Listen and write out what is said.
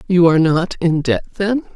You are not in debt, then?